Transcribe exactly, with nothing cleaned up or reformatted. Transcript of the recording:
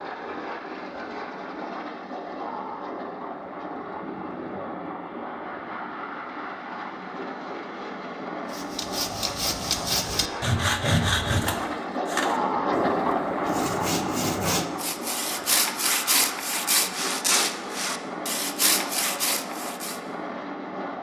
(no speech)